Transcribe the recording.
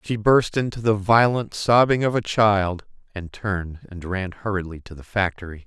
She burst into the violent sobbing of a child and turned and ran hurriedly to the factory.